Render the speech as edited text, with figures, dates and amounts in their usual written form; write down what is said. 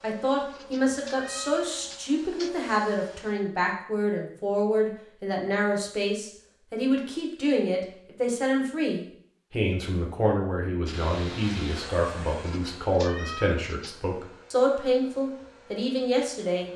I thought he must have got so stupid with the habit of turning backward and forward in that narrow space that he would keep doing it if they set him free. Haynes, from the corner where he was donning easily a scarf about the loose collar of his tennis shirt, spoke. So painful that even yesterday